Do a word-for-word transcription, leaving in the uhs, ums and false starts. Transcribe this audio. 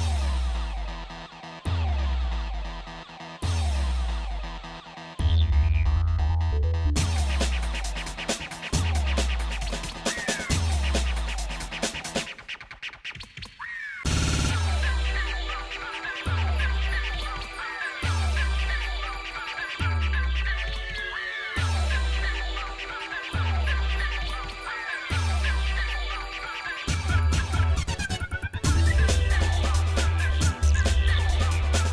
(no speech)